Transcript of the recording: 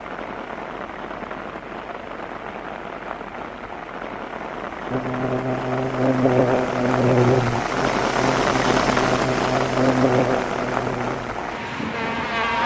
(no speech)